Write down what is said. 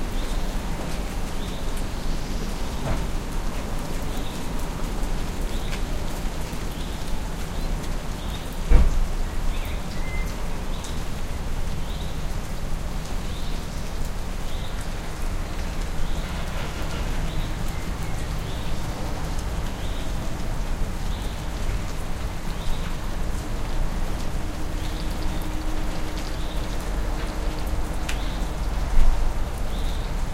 (no speech)